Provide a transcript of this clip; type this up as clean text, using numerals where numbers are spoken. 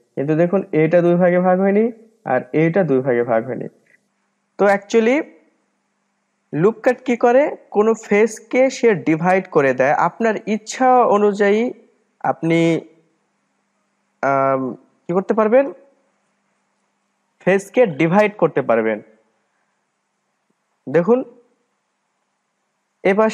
কিন্তু দেখুন এটা 2 ভাগে ভাগ হয়নি আর এটা 2 ভাগে ভাগ হয়নি। তো অ্যাকচুয়ালি লুপ কাট কি করে, কোনো ফেজকে সে ডিভাইড করে দেয়। আপনার ইচ্ছা অনুযায়ী আপনি কি করতে পারবেন, ফেজকে ডিভাইড করতে পারবেন। দেখুন এবার